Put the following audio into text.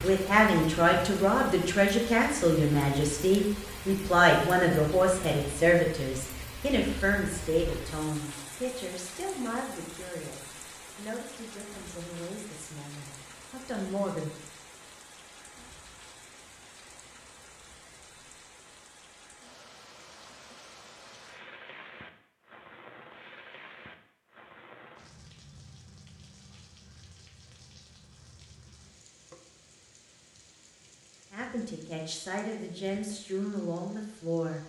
"With having tried to rob the treasure castle, your majesty," replied one of the horse-headed servitors in a firm, stable tone. Pitcher, still mildly curious, noticed the difference in the ways this morning. "I've done more than..." Happened to catch sight of the gems strewn along the floor.